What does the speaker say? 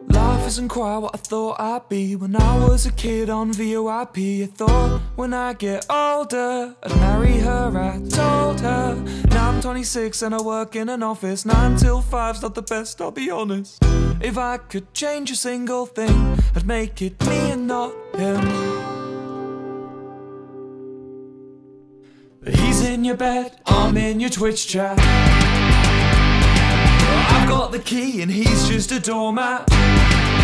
Life isn't quite what I thought I'd be. When I was a kid on VOIP, I thought when I get older I'd marry her, I told her. Now I'm 26 and I work in an office. 9 till 5's not the best, I'll be honest. If I could change a single thing, I'd make it me and not him. He's in your bed, I'm in your Twitch chat. I've got the key and he's just a doormat.